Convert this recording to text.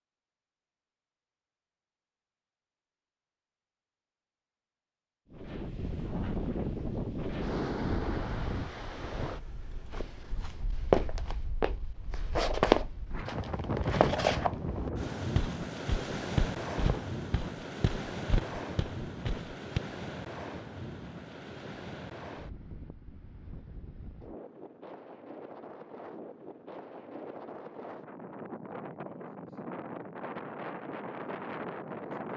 (no speech)